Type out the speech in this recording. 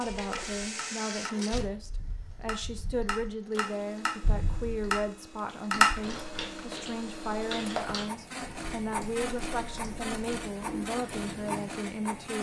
about her now that he noticed, as she stood rigidly there with that queer red spot on her face, a strange fire in her eyes, and that weird reflection from the maple enveloping her like an immaterial